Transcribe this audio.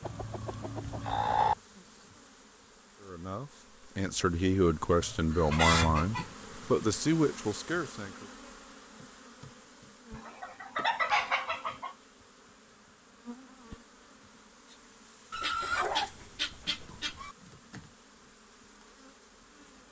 "Sure enough," answered he who had questioned Bill Marline, "but the Sea Witch will scarce anchor."